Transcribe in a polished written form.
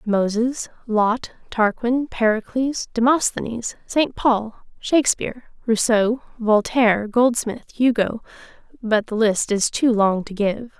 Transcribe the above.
Moses, Lot, Tarquin, Pericles, Demosthenes, St. Paul, Shakespeare, Rousseau, Voltaire, Goldsmith, Hugo, but the list is too long to give.